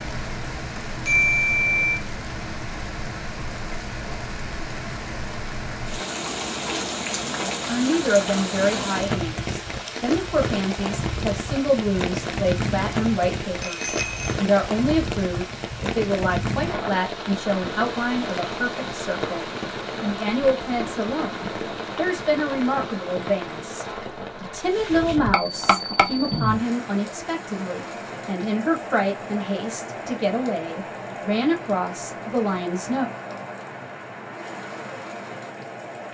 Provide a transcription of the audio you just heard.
Neither of them very high hands. Hemlock pansies have single blooms that lay flat on white papers, and are only approved if they will lie quite flat and show an outline of a perfect circle. In annual plants alone, there's been a remarkable advance. A timid little mouse came upon him unexpectedly, and in her fright and haste to get away, ran across the lion's note.